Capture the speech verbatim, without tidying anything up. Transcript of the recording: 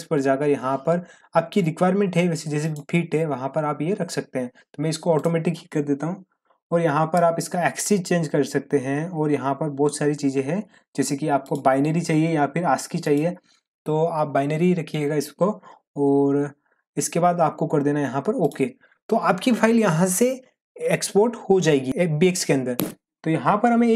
पर जाकर यहाँ पर आपकी रिक्वायरमेंट है वैसे जैसे फिट है वहाँ पर आप ये रख सकते हैं। तो मैं इसको ऑटोमेटिक ही कर देता हूँ और यहाँ पर आप इसका एक्सिस चेंज कर सकते हैं और यहाँ पर बहुत सारी चीज़ें हैं जैसे कि आपको बाइनरी चाहिए या फिर आस्की चाहिए तो आप बाइनरी रखिएगा इसको और इसके बाद आपको कर देना यहाँ पर ओके। तो आपकी फाइल यहाँ से एक्सपोर्ट हो जाएगी एफ बी एक्स के अंदर। तो यहाँ पर हमें